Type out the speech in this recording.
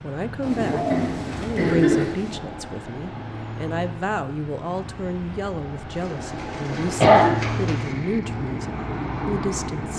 When I come back, I will bring some beech nuts with me, and I vow you will all turn yellow with jealousy when you see how pretty the new trees are in the distance.